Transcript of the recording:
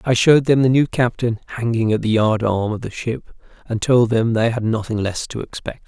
I showed them the new captain hanging at the yard arm of the ship, and told them they had nothing less to expect.